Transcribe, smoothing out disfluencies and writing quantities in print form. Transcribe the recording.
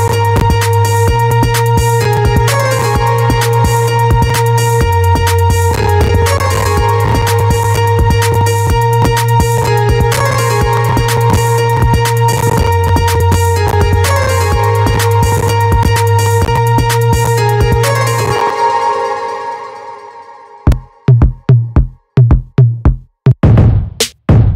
(no speech)